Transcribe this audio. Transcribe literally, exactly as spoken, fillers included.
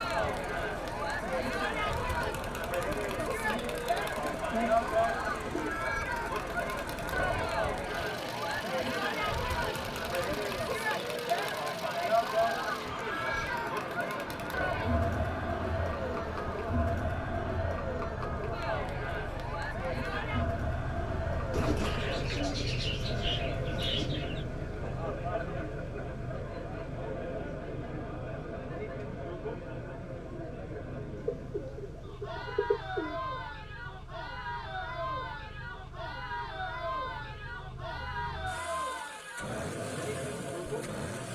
(no speech)